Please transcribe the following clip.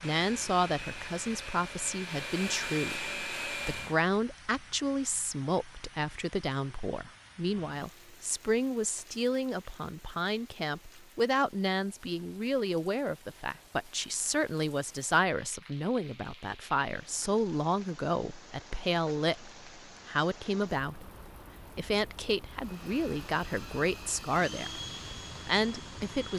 Nan saw that her cousin's prophecy had been true. The ground actually smoked after the downpour. Meanwhile, spring was stealing upon Pine Camp without Nan's being really aware of the fact. But she certainly was desirous of knowing about that fire so long ago at Pale Lick, how it came about, if Aunt Kate had really got her great scar there, and if it was